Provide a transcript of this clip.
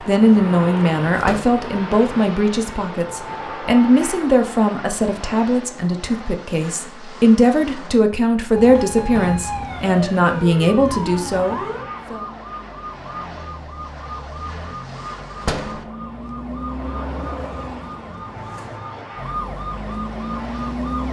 Then in a knowing manner I felt in both my breeches pockets, and missing therefrom a set of tablets and a toothpick case, endeavored to account for their disappearance, and not being able to do so,